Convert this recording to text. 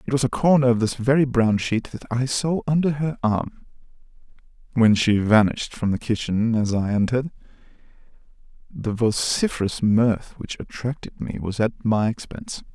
It was a corner of this very brown sheet that I saw under her arm. When she vanished from the kitchen as I entered, the vociferous mirth which attracted me was at my expense.